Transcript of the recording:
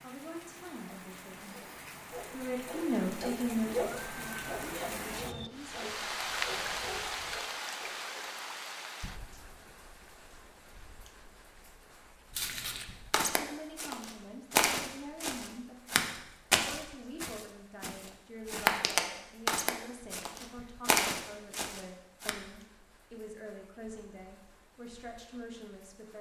Closing day, were stretched motionless with their